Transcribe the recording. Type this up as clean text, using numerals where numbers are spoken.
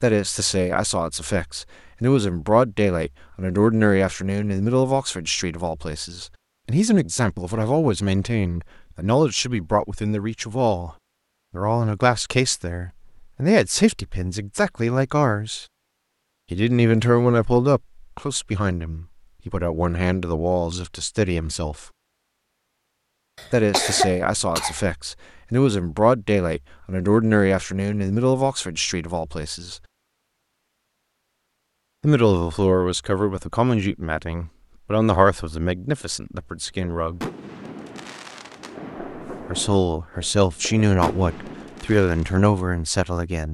That is to say, I saw its effects, and it was in broad daylight on an ordinary afternoon in the middle of Oxford Street of all places. And he's an example of what I've always maintained, that knowledge should be brought within the reach of all. They're all in a glass case there, and they had safety pins exactly like ours. He didn't even turn when I pulled up, close behind him. He put out one hand to the wall as if to steady himself. That is to say, I saw its effects, and it was in broad daylight on an ordinary afternoon in the middle of Oxford Street of all places. The middle of the floor was covered with a common jute matting, but on the hearth was a magnificent leopard skin rug. Her soul, herself, she knew not what, thrilled and turned over and settled again.